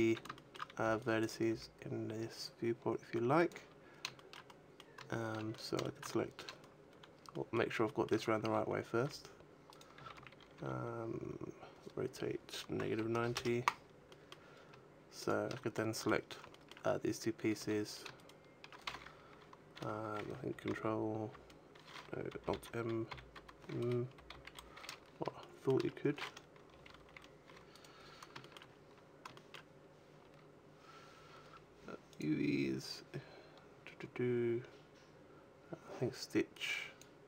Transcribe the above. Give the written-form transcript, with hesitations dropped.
the vertices in this viewport if you like. So I can select, make sure I've got this around the right way first. Rotate -90. So I could then select these two pieces. I think Control Alt M. Well, I thought you could. UVs. I think Stitch